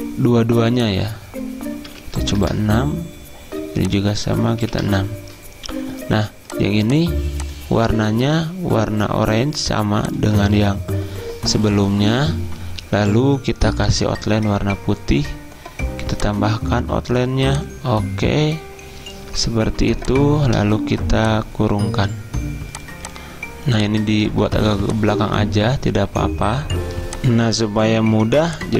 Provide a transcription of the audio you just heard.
dua-duanya ya. Kita coba 6, ini juga sama, kita 6. Nah, yang ini warnanya warna orange sama dengan yang sebelumnya. Lalu kita kasih outline warna putih, kita tambahkan outline-nya. Oke, seperti itu. Lalu kita kurungkan. Nah, ini dibuat agak ke belakang aja, tidak apa-apa. Nah, supaya mudah,